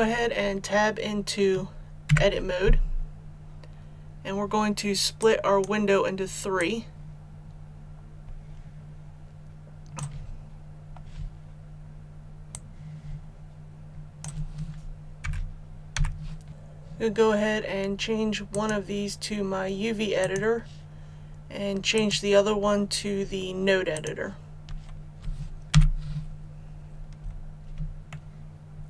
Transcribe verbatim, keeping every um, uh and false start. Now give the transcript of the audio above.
Go ahead and tab into edit mode, and we're going to split our window into three. I'll go ahead and change one of these to my U V editor and change the other one to the node editor.